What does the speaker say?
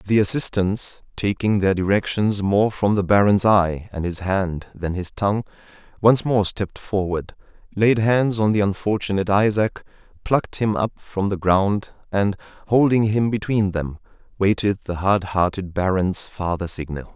the assistants, taking their directions more from the Baron's eye and his hand than his tongue, once more stepped forward, laid hands on the unfortunate Isaac, plucked him up from the ground, and, holding him between them, waited the hard-hearted Baron's farther signal.